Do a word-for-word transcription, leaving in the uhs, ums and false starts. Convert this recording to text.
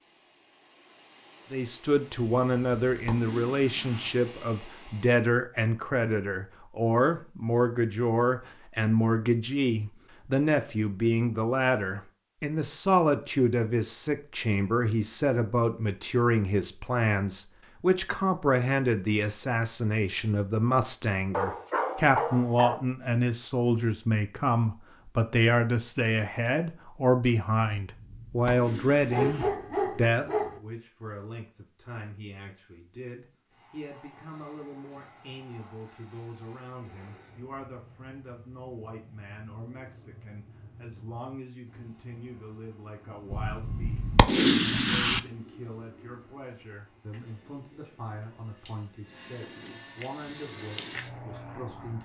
they stood to one another in the relationship of debtor and creditor, or mortgagor and mortgagee, the nephew being the latter. In the solitude of his sick chamber he set about maturing his plans, which comprehended the assassination of the mustanger. Captain Lawton and his soldiers may come, but they are to stay ahead or behind. While dreading death, which for a length of time he actually did, he had become a little more amiable to those around him. You are the friend of no white man or Mexican as long as you continue to live like a wild beast, raid and kill at your pleasure. In front of the fire on a pointed stick, one end of which was thrust into